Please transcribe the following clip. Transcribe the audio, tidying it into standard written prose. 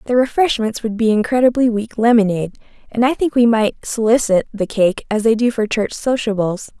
The refreshments would be incredibly weak lemonade, and I think we might solicit the cake as they do for church sociables.